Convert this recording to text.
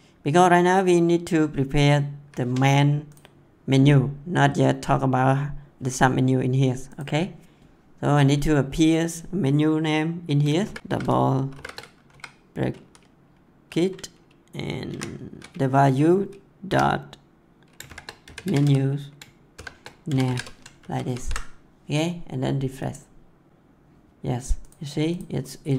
Because right now we need to prepare the main menu, not yet talk about the sub menu in here. Okay, so I need to appear menu name in here, double bracket, and the value dot menus name like this. Okay, and then refresh. Yes, you see it